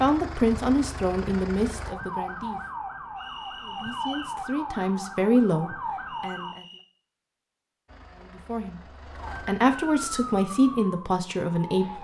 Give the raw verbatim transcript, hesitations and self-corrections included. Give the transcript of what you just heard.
found the prince on his throne in the midst of the Grandeef, obeisance three times very low, and, and before him, and afterwards took my seat in the posture of an ape.